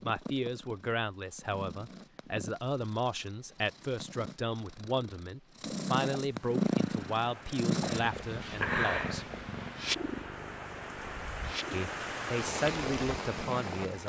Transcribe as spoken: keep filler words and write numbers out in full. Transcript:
My fears were groundless, however, as the other Martians, at first struck dumb with wonderment, finally broke into wild peals of laughter and applause. They suddenly looked upon me as